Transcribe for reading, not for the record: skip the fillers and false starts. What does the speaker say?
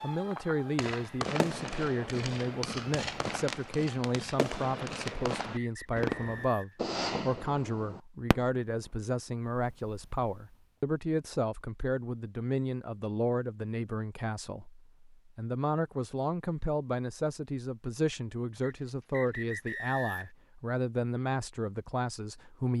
A military leader is the only superior to whom they will submit, except occasionally some prophet supposed to be inspired from above, or conjurer, regarded as possessing miraculous power. Liberty itself compared with the dominion of the lord of the neighboring castle. And the monarch was long compelled by necessities of position to exert his authority as the ally, rather than the master of the classes whom he